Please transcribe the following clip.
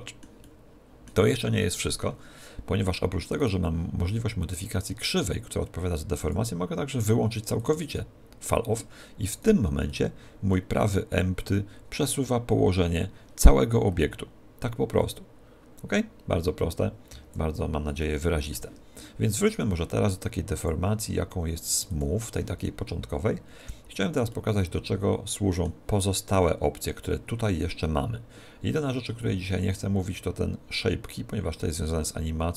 To jeszcze nie jest wszystko, ponieważ oprócz tego, że mam możliwość modyfikacji krzywej, która odpowiada za deformację, mogę także wyłączyć całkowicie fall off i w tym momencie mój prawy empty przesuwa położenie całego obiektu. Tak po prostu. Ok? Bardzo proste, bardzo mam nadzieję wyraziste. Więc wróćmy może teraz do takiej deformacji, jaką jest smooth, tej takiej początkowej. Chciałem teraz pokazać, do czego służą pozostałe opcje, które tutaj jeszcze mamy. Jedyna rzecz, o której dzisiaj nie chcę mówić, to ten shape key, ponieważ to jest związane z animacją.